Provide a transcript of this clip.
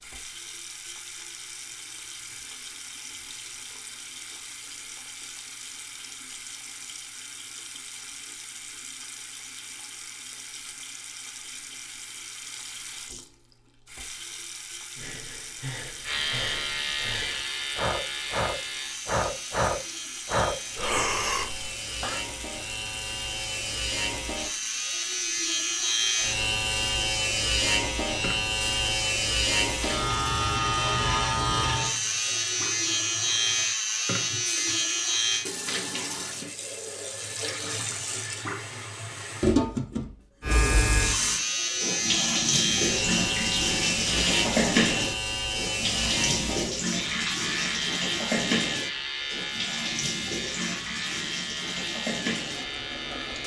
(no speech)